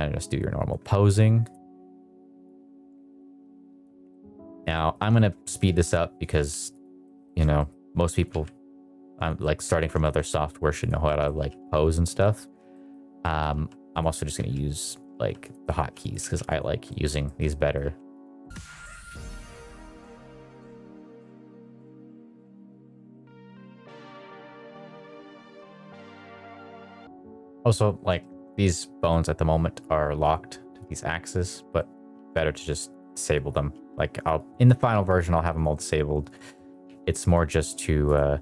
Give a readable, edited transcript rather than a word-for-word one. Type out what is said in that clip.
And just do your normal posing. Now, I'm going to speed this up because, you know, most people, like starting from other software, should know how to like pose and stuff. I'm also just going to use like the hotkeys because I like using these better. Also, like, these bones at the moment are locked to these axes, but better to just disable them. Like, in the final version, I'll have them all disabled. It's more just to